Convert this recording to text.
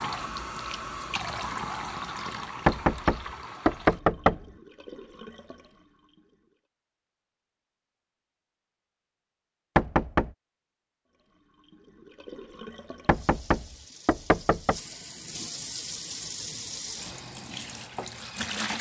(no speech)